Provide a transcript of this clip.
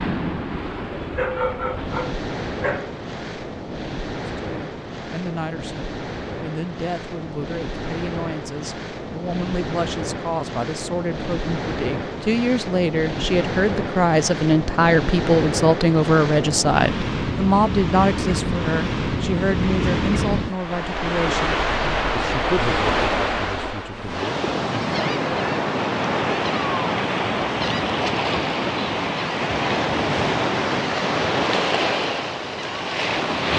And the Niners. And then death with great petty annoyances, the womanly blushes caused by this sordid token fatigue. 2 years later, she had heard the cries of an entire people exulting over a regicide. The mob did not exist for her. She heard neither insult nor articulation. She could have looked at this future career.